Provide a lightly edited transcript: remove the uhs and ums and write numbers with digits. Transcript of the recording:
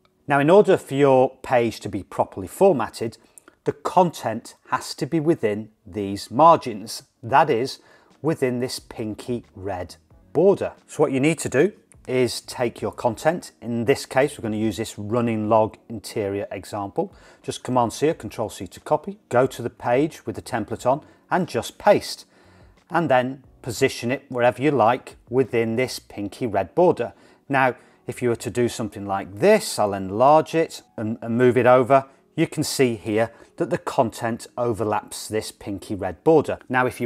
Now, in order for your page to be properly formatted, the content has to be within these margins. That is, within this pinky red border. So what you need to do is take your content. In this case, we're going to use this running log interior example. Just Command-C or Control-C to copy. Go to the page with the template on and just paste. And then position it wherever you like within this pinky red border. Now, if you were to do something like this, I'll enlarge it and move it over. You can see here that the content overlaps this pinky red border. Now, if you